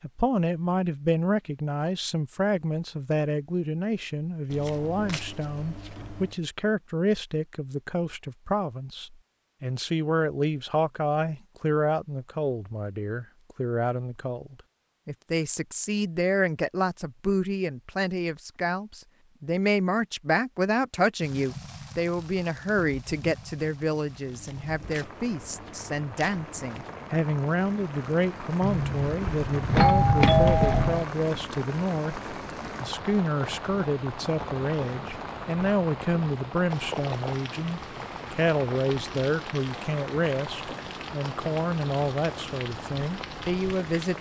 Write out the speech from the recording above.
Upon it might have been recognized some fragments of that agglutination of yellow limestone which is characteristic of the coast of Provence. And see where it leaves Hawkeye, clear out in the cold, my dear, clear out in the cold. If they succeed there and get lots of booty and plenty of scalps, they may march back without touching you. They will be in a hurry to get to their villages and have their feasts and dancing. Having rounded the great promontory that had barred her further progress to the north, the schooner skirted its upper edge, and now we come to the Brimstone region. Cattle raised there till you can't rest, and corn and all that sort of thing. Pay you a visit